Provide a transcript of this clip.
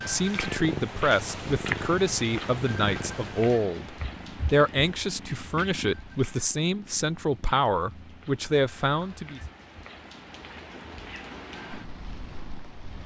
seem to treat the press with the courtesy of the knights of old. They are anxious to furnish it with the same central power which they have found to be